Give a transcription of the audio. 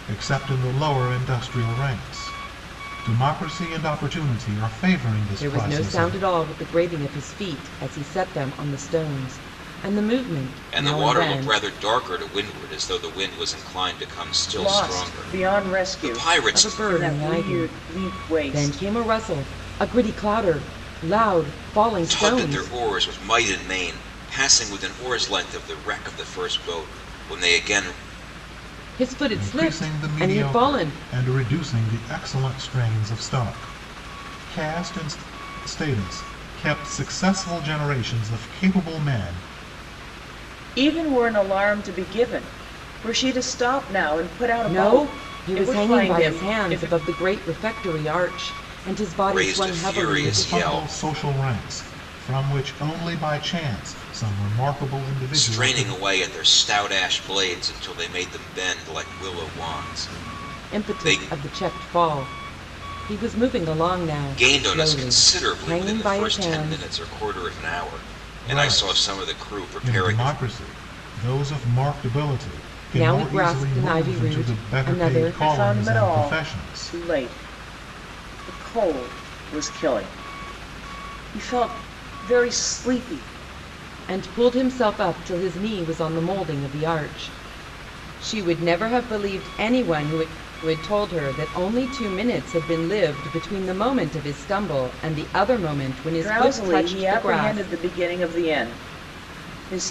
except in the lower industrial ranks. Democracy and opportunity are favoring this process. There was no sound at all with the grating of his feet as he set them on the stones, and the movement. And the water looked rather darker to windward, as though the wind was inclined to come still stronger. Beyond rescue. The pirates. Of a bird in that weird, bleak waste. Then came a rustle, a gritty clatter, loud, falling stones. Tugged at their oars with might and main, passing within oar's length of the wreck of the first boat, when they again... His foot had slipped, and he had fallen. And reducing the excellent strains of stock. Caste and status kept successful generations of capable men. Even were an alarm to be given, were she to stop now and put out a boat, he was hanging by his hands above the great refectory arch, and his body swung heavily with the humble social ranks, from which only by chance some remarkable individuals straining away at their stout ash blades until they made them bend like willow wands. Impetus of the checked fall. He was moving along now, gained on us considerably within the first 10 minutes or quarter of an hour, and I saw some of the crew preparing. In democracy, those of marked ability can now more easily move into the better paid callings and professions. Too late. The cold was killing. He felt very sleepy, and pulled himself up till his knee was on the molding of the arch. She would never have believed anyone who had told her that only 2 minutes had been lived between the moment of his stumble and the other moment when his foot touched the grass. He apprehended the beginning of the end.